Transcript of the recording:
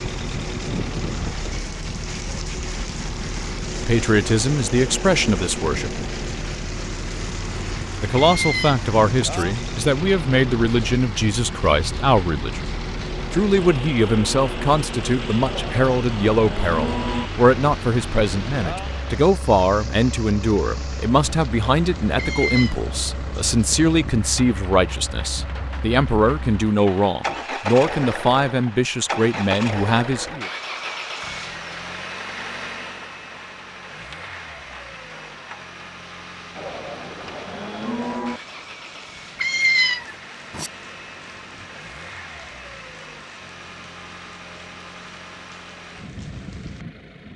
Patriotism is the expression of this worship. The colossal fact of our history is that we have made the religion of Jesus Christ our religion. Truly would he of himself constitute the much heralded yellow peril, were it not for his present management. To go far and to endure, it must have behind it an ethical impulse, a sincerely conceived righteousness. The emperor can do no wrong, nor can the 5 ambitious great men who have his ear.